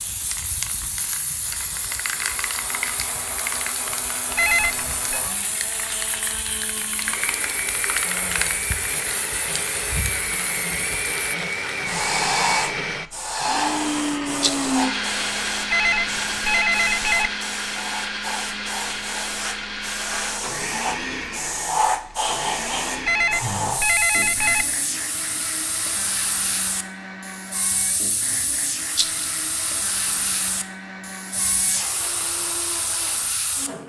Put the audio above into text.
(no speech)